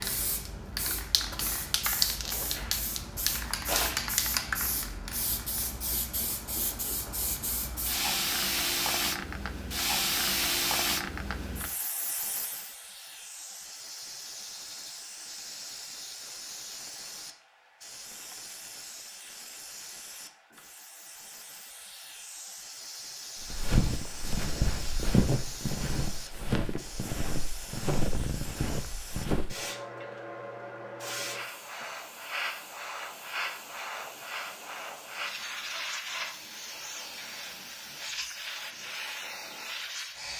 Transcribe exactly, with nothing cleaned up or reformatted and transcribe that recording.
(no speech)